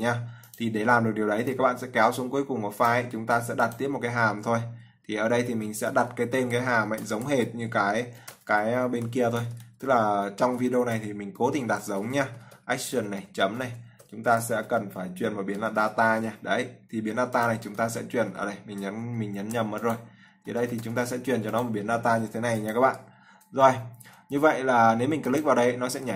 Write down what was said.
nha. Thì để làm được điều đấy thì các bạn sẽ kéo xuống cuối cùng của file, chúng ta sẽ đặt tiếp một cái hàm thôi. Thì ở đây thì mình sẽ đặt cái tên cái hàm ấy giống hệt như cái bên kia thôi. Tức là trong video này thì mình cố tình đặt giống nha. Action này, chấm này, chúng ta sẽ cần phải truyền vào biến là data nha. Đấy, thì biến data này chúng ta sẽ truyền ở đây, mình nhấn nhầm mất rồi. Thì đây thì chúng ta sẽ truyền cho nó một biến data như thế này nha các bạn. Rồi, như vậy là nếu mình click vào đây nó sẽ nhảy